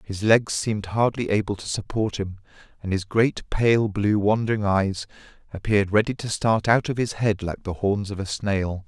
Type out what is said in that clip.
His legs seemed hardly able to support him, and his great pale blue wandering eyes appeared ready to start out of his head like the horns of a snail.